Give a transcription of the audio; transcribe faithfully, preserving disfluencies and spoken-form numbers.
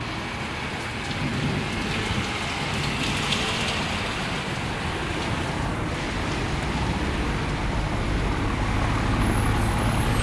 (no speech)